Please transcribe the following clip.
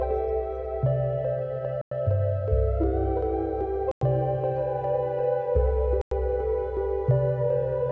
(no speech)